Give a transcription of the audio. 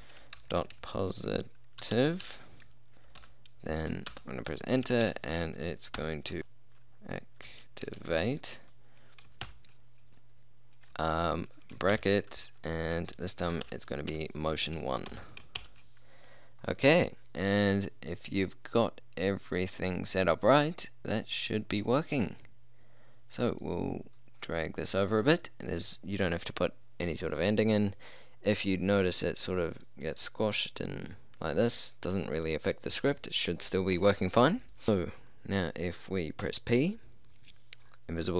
dot positive. Then I'm going to press enter, and it's going to activate bracket, and this time it's going to be motion 1. Okay, and if you've got everything set up right, that should be working. So we'll drag this over a bit. You don't have to put any sort of ending in. If you notice it sort of gets squashed and like this, doesn't really affect the script, it should still be working fine. So now if we press P, invisible